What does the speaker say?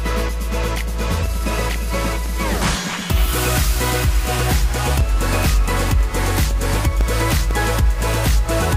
(no speech)